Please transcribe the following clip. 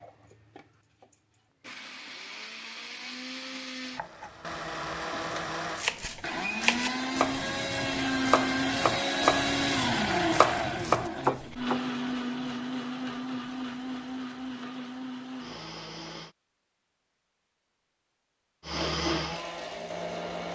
(no speech)